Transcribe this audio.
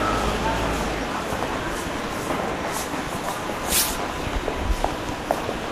(no speech)